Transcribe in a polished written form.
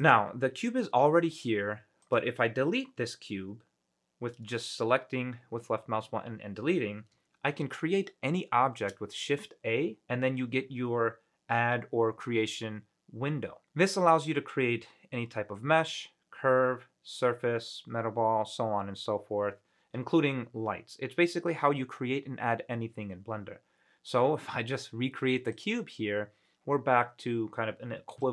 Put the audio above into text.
Now, the cube is already here, but if I delete this cube with just selecting with left mouse button and deleting, I can create any object with Shift A, and then you get your add or creation window. This allows you to create any type of mesh, curve, surface, metal ball, so on and so forth, including lights. It's basically how you create and add anything in Blender. So if I just recreate the cube here, we're back to kind of an equivalent